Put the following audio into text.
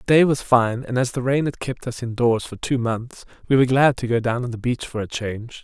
Day was fine, and as the rain had kept us indoors for 2 months, we were glad to go down on the beach for a change.